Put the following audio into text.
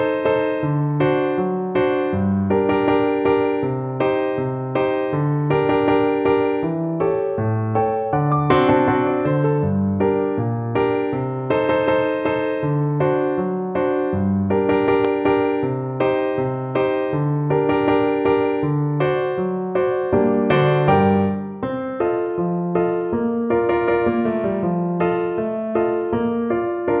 (no speech)